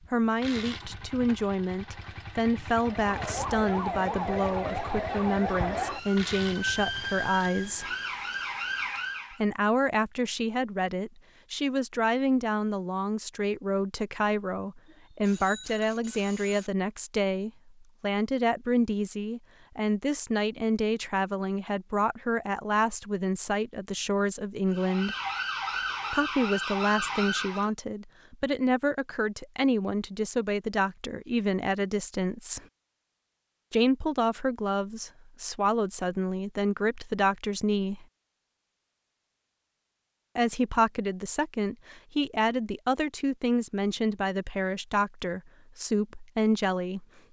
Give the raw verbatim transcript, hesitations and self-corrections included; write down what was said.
Her mind leaped to enjoyment, then fell back stunned by the blow of quick remembrance, and Jane shut her eyes. An hour after she had read it, she was driving down the long straight road to Cairo, embarked at Alexandria the next day, landed at Brindisi, and this night and day traveling had brought her at last within sight of the shores of England. Coffee was the last thing she wanted, but it never occurred to anyone to disobey the doctor, even at a distance. Jane pulled off her gloves, swallowed suddenly, then gripped the doctor's knee. As he pocketed the second, he added the other two things mentioned by the parish doctor, soup and jelly.